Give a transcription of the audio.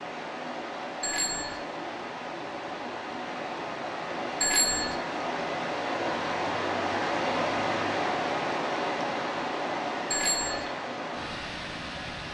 (no speech)